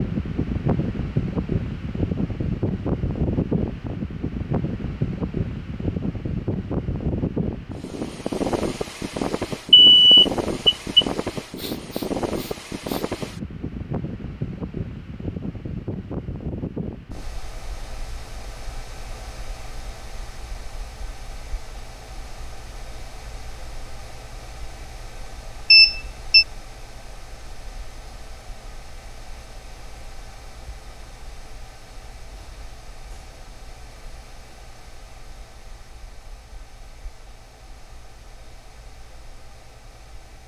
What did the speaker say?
(no speech)